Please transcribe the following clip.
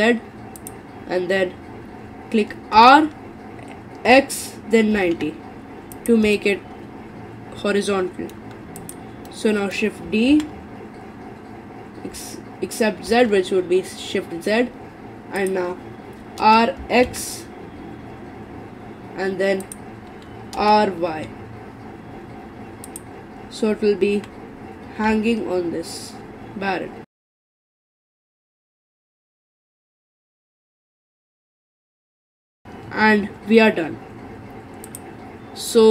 and then click R, X, then 90 to make it horizontal. So now shift D, except Z, which would be shift Z, and now R, X, and then R, Y. So it will be hanging on this barrel. And we are done. So